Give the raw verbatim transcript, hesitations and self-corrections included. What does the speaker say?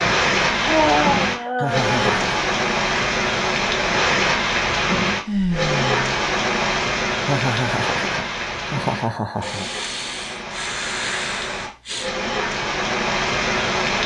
(no speech)